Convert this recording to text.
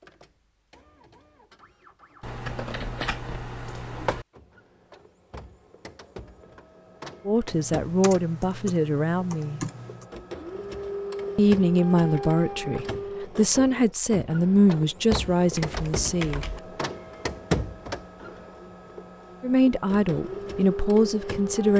Waters that roared and buffeted around me. Evening in my laboratory. The sun had set and the moon was just rising from the sea. I remained idle in a pause of consideration.